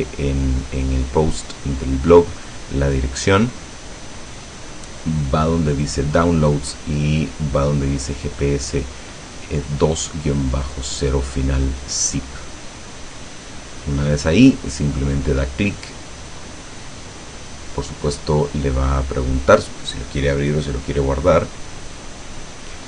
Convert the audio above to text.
en el post del blog la dirección, va donde dice downloads y va donde dice GPS 2-0 final zip. Una vez ahí, simplemente da clic. Por supuesto le va a preguntar si lo quiere abrir o si lo quiere guardar.